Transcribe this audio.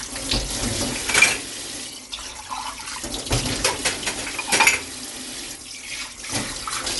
(no speech)